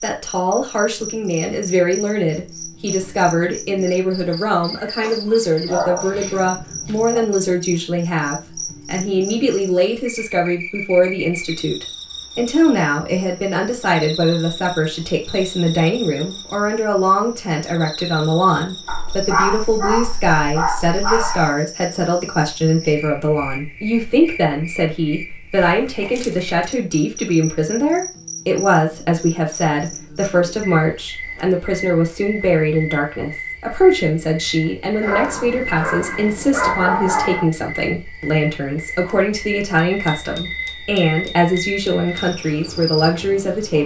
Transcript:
That tall, harsh-looking man is very learned. He discovered, in the neighborhood of Rome, a kind of lizard with the vertebra more than lizards usually have, and he immediately laid his discovery before the Institute. Until now, it had been undecided whether the supper should take place in the dining room or under a long tent erected on the lawn, but the beautiful blue sky, studded with stars, had settled the question in favor of the lawn. "You think, then," said he, "that I am taken to the Château d'If to be imprisoned there?" It was, as we have said, the 1st of March, and the prisoner was soon buried in darkness. "Approach him," said she, "and when the next waiter passes, insist upon his taking something." Lanterns, according to the Italian custom, and, as is usual in countries where the luxuries of the table